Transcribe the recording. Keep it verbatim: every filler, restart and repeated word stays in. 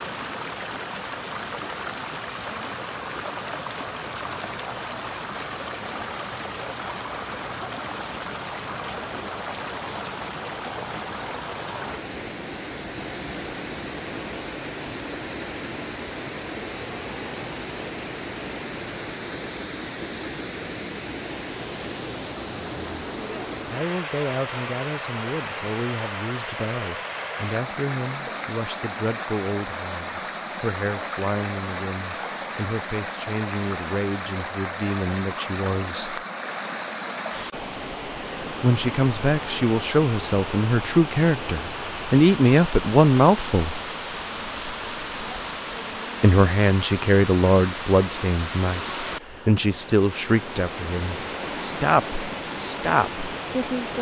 I will go out and gather some wood, for we have used it all." And after him rushed the dreadful old hag, her hair flying in the wind, and her face changing with rage into the demon that she was. "When she comes back she will show herself in her true character, and eat me up at one mouthful." In her hand she carried a large blood-stained knife, and she still shrieked after him, "Stop! Stop!" It is